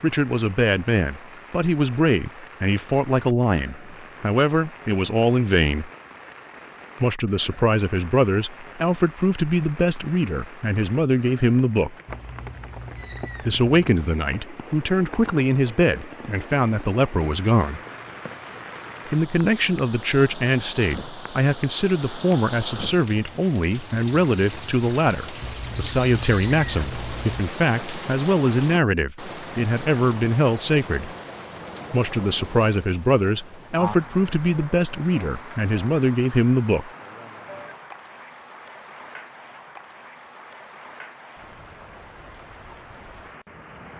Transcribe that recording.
Richard was a bad man, but he was brave, and he fought like a lion. However, it was all in vain. Much to the surprise of his brothers, Alfred proved to be the best reader, and his mother gave him the book. This awakened the knight, who turned quickly in his bed and found that the leper was gone. In the connection of the church and state, I have considered the former as subservient only and relative to the latter, a salutary maxim, if in fact, as well as in narrative, it had ever been held sacred. Much to the surprise of his brothers, Alfred proved to be the best reader, and his mother gave him the book.